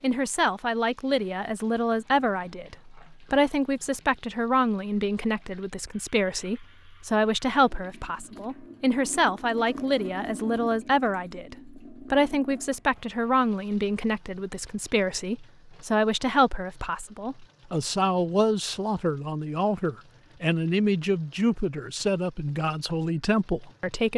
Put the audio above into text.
In herself, I like Lydia as little as ever I did, but I think we've suspected her wrongly in being connected with this conspiracy, so I wish to help her if possible. In herself, I like Lydia as little as ever I did, but I think we've suspected her wrongly in being connected with this conspiracy, so I wish to help her if possible. A sow was slaughtered on the altar, and an image of Jupiter set up in God's holy temple are taken